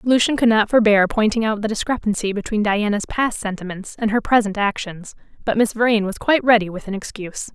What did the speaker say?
Lucian could not forbear pointing out the discrepancy between Diana's past sentiments and her present actions, but Miss Vrain was quite ready with an excuse.